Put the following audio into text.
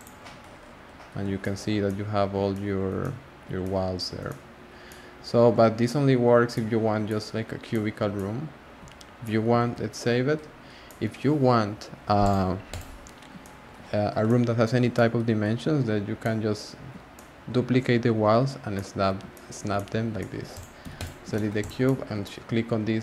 and you can see that you have all your walls there. So, but this only works if you want just like a cubicle room. If you want, let's save it. If you want a room that has any type of dimensions, that you can just duplicate the walls and snap them like this. Select the cube and click on this